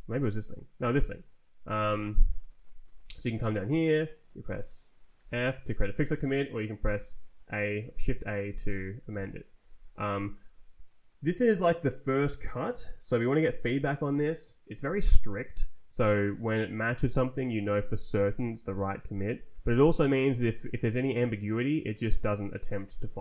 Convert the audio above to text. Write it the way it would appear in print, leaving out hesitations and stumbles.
Maybe it was this thing. No, this thing. So you can come down here, you press F to create a fixer commit, or you can press Shift A to amend it. This is like the first cut, so we want to get feedback on this. It's very strict, so when it matches something, you know for certain it's the right commit. But it also means if there's any ambiguity, it just doesn't attempt to find